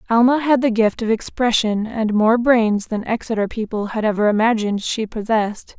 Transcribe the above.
Alma had the gift of expression and more brains than Exeter people had ever imagined she possessed.